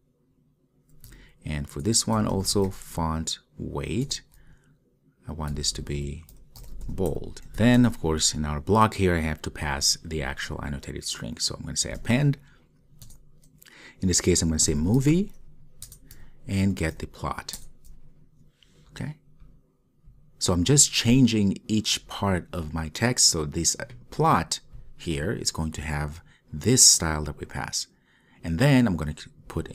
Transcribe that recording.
And for this one also, font weight, I want this to be bold. Then of course in our block here I have to pass the actual annotated string. So I'm going to say append. In this case I'm going to say movie and get the plot. Okay. So I'm just changing each part of my text. So this plot here is going to have this style that we pass. And then I'm going to put